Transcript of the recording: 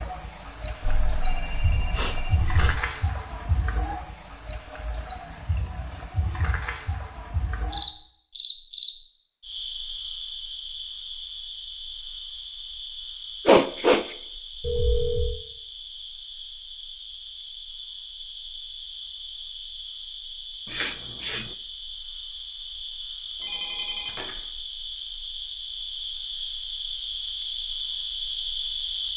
(no speech)